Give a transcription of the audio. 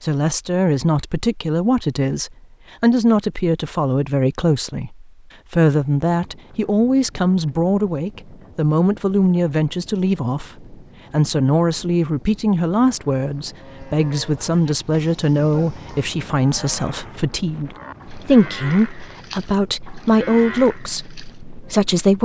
Sir Leicester is not particular what it is, and does not appear to follow it very closely. Further than that, he always comes broad awake the moment Volumnia ventures to leave off, and sonorously repeating her last words, begs with some displeasure to know if she finds herself fatigued. Thinking about my old looks, such as they